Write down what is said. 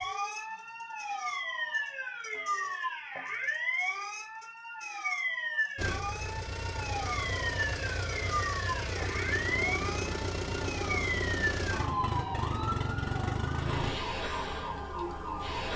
(no speech)